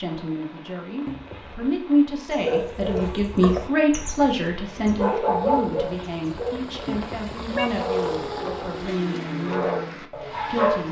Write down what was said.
Gentlemen of the jury, permit me to say that it would give me great pleasure to sentence you to be hanged, each and every one of you, for arranging murder. Guilty,